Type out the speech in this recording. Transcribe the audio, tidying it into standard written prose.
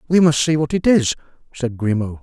"We must see what it is," said Grimaud.